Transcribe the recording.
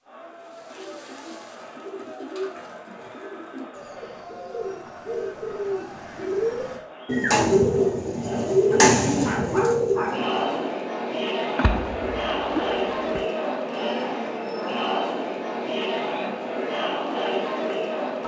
(no speech)